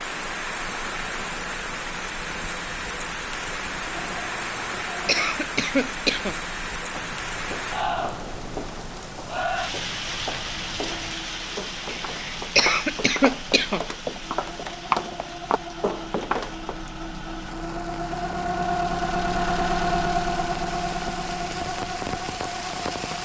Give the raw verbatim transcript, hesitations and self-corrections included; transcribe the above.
(no speech)